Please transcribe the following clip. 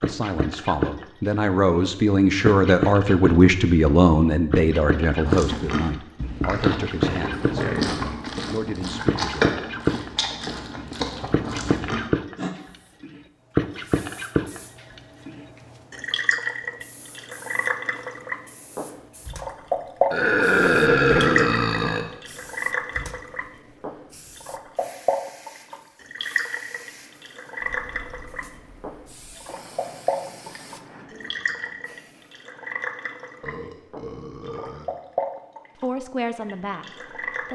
A silence followed. Then I rose, feeling sure that Arthur would wish to be alone, and bade our gentle host good night. Arthur took his hand and said nothing, nor did he speak again. Four squares on the back.